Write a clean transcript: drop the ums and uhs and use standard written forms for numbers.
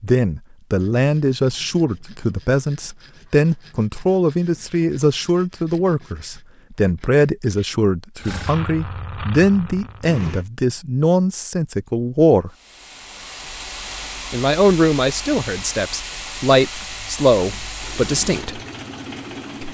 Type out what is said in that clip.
then the land is assured to the peasants, then control of industry is assured to the workers, then bread is assured to the hungry, then the end of this nonsensical war. In my own room I still heard steps, light, slow, but distinct.